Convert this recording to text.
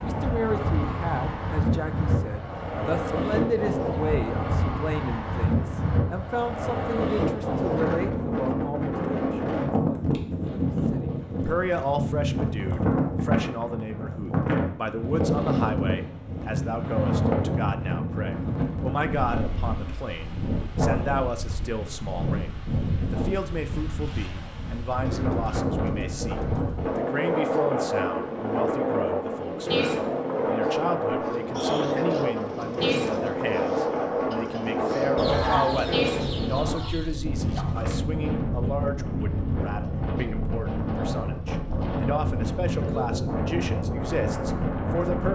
Customary had, as Jackie said, the splendidest way of splainin' things, and found something of interest to relate about almost any of the city. Hurry all fresh bedewed, fresh in all the neighborhood, by the woods on the highway, as thou goest, to God now pray. O my God, upon the plain, send thou us a still small rain, that the fields may fruitful be, and vines and blossoms we may see, that the grain be flowing sound, and wealthy grow the folks around. In their childhood they can summon any wind by motions of their hands, and they can make fair or foul weather, and also cure diseases by swinging a large wooden rattle, a big important personage. And often a special class of magicians exists for the purpose